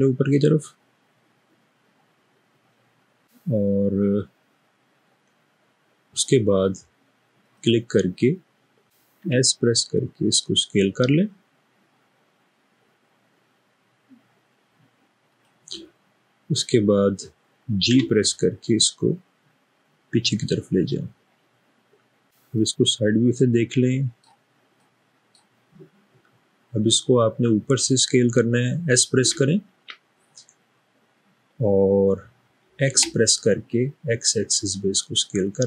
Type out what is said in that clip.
ऊपर की तरफ, और उसके बाद क्लिक करके एस प्रेस करके इसको स्केल कर लें। उसके बाद जी प्रेस करके इसको पीछे की तरफ ले जाएं। अब इसको साइड व्यू से देख लें। अब इसको आपने ऊपर से स्केल करना है, एस प्रेस करें और एक्स प्रेस करके एक्स एक्सिस पे इसको स्केल कर